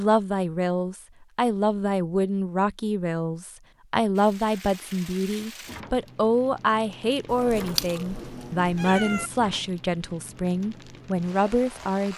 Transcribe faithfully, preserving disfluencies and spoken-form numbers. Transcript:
Love thy rills, I love thy wooden rocky rills. I love thy buds and beauty, but oh, I hate o'er anything thy mud and slush, O gentle spring, when rubbers are a